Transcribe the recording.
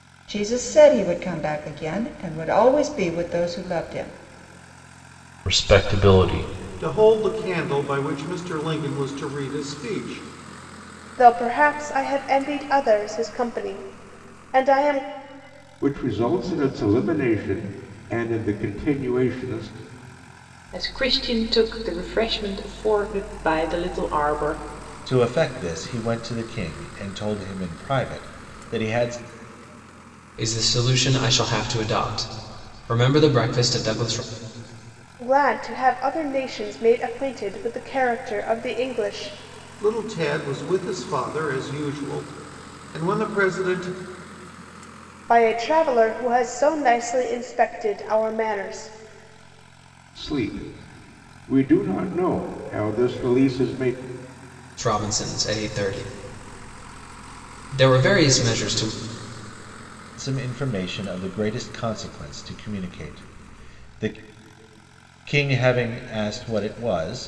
Jesus said he would come back again and would always be with those who loved him. Respectability. To hold the candle by which Mr. Lincoln was to read his speech. Though perhaps I have envied others his company, and I am... which results in its elimination and in the continuationist. As Christian took the refreshment afforded by the little arbor. To effect this, he went to the king and told him in private that he had... is the solution I shall have to adopt. Remember the breakfast at Douglas... Glad to have other nations made acquainted with the character of the English. Little Tad was with his father as usual, and when the president... by a traveler who has so nicely inspected our manners. Sleep. We do not know how this release is made. Robinson's at 8:30. There were various measures to... some information of the greatest consequence to communicate. The king having asked what it was,